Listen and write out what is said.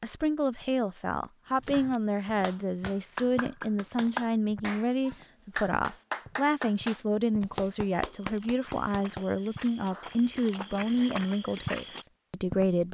A sprinkle of hail fell, hopping on their heads as they stood in the sunshine making ready to put off. Laughing, she floated in closer yet, till her beautiful eyes were looking up into his bony and wrinkled face. Degraded